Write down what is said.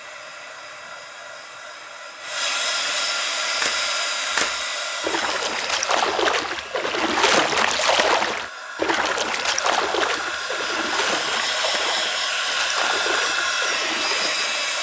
(no speech)